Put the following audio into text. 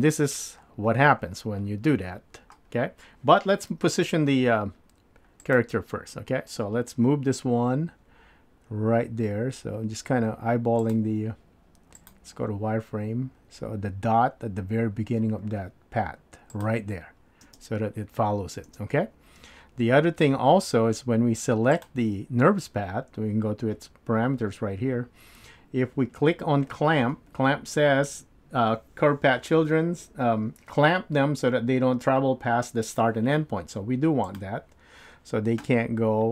This is what happens when you do that. Okay, but let's position the character first. Okay, so let's move this one right there. So I'm just kind of eyeballing the, let's go to wireframe. So the dot at the very beginning of that path right there, so that it follows it. Okay. The other thing also is when we select the NURBS path, we can go to its parameters right here. If we click on clamp, clamp says curve path children's, clamp them so that they don't travel past the start and end point. So we do want that, so they can't go